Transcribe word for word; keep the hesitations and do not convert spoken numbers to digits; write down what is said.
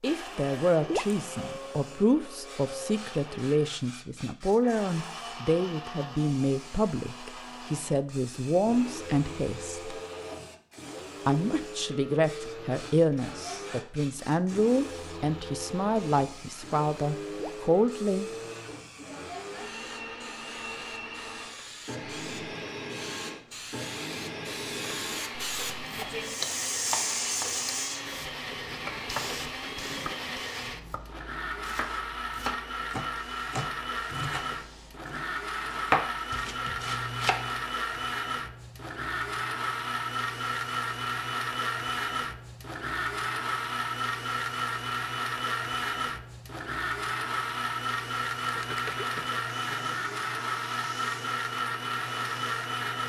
If there were treason or proofs of secret relations with Napoleon, they would have been made public, he said with warmth and haste. I much regret her illness, said Prince Andrew, and he smiled like his father, coldly.